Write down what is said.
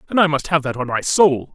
and I must have that on my soul.